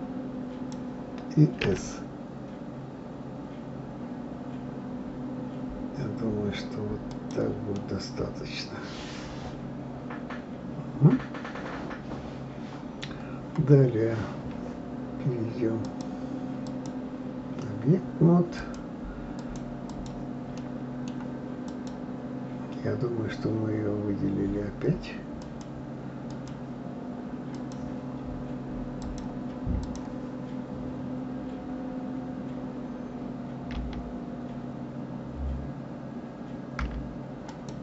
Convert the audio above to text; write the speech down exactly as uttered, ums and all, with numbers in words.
y S. Я думаю, что вот так будет достаточно. Угу. Далее перейдем в объект мод. Я думаю, что мы ее выделили опять.